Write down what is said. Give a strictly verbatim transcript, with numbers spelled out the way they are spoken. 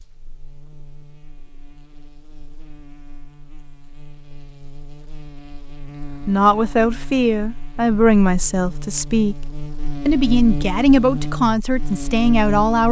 Not without fear, I bring myself to speak, and to begin gadding about to concerts and staying out all hours